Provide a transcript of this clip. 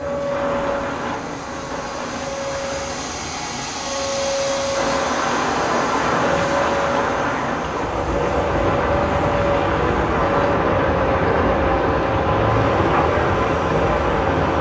(no speech)